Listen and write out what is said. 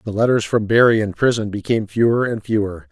The letters from Barry in prison became fewer and fewer.